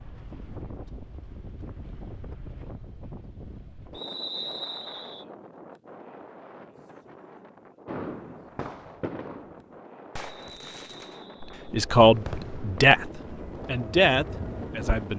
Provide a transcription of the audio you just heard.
is called death. And death, as I've been